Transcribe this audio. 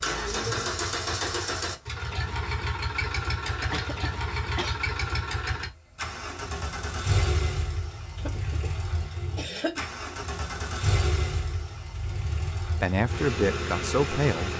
And after a bit got so pale